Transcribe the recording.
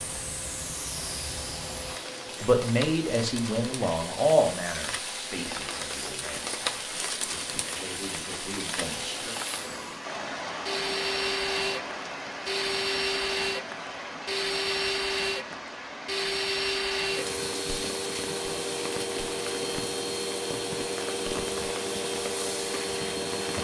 but made as he went along all manner of species of evil.